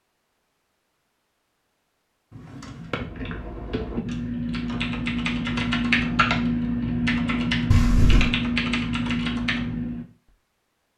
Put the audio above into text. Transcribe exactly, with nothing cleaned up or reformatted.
(no speech)